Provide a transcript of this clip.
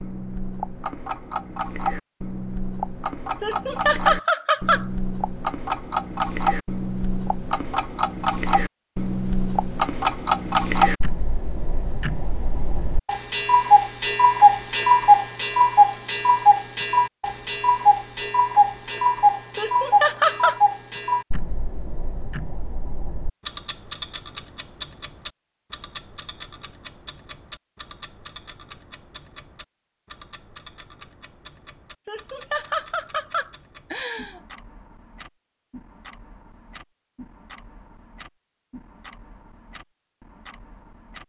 (no speech)